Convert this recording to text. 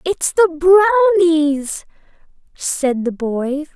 "It's the brownies," said the boy.